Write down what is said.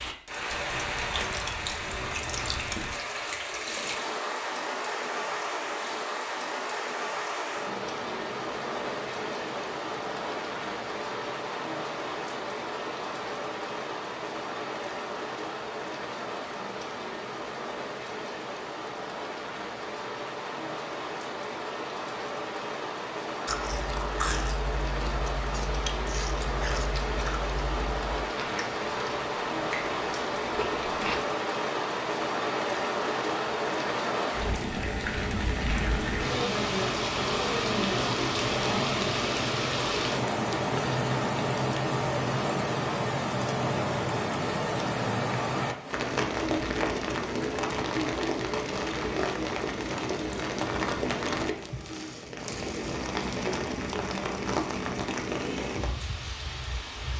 (no speech)